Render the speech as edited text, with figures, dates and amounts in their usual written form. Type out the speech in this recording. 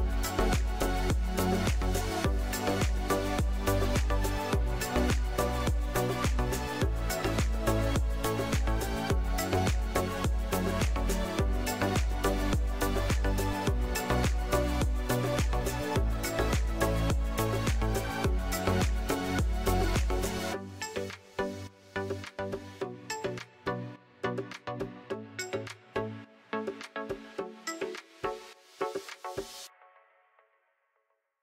(no speech)